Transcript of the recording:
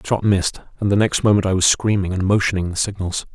Trott missed, and the next moment I was screaming and motioning the signals.